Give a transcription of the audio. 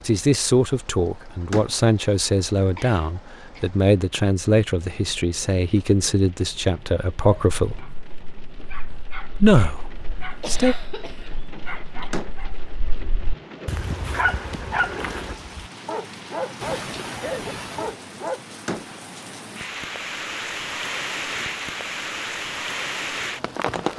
It is this sort of talk, and what Sancho says lower down, that made the translator of the history say he considered this chapter apocryphal. No. Step.